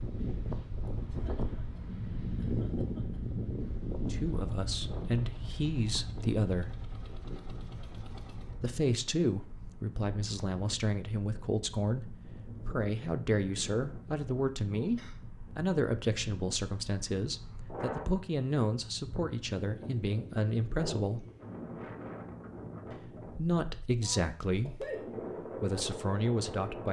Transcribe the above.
Two of us, and he's the other. The face, too, replied Mrs. Lamwell, staring at him with cold scorn. Pray, how dare you, sir, utter the word to me? Another objectionable circumstance is that the pokey unknowns support each other in being unimpressible. Not exactly. Whether Sophronia was adopted by